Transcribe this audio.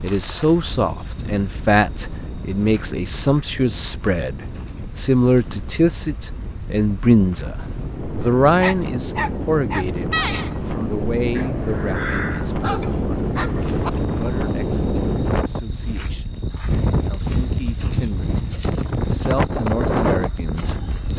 It is so soft and fat, it makes a sumptuous spread, similar to tilsit and brinza. The rind is corrugated from the way the wrapping is put on. Butter Export Association, Helsinki, Finland, to sell to North Americans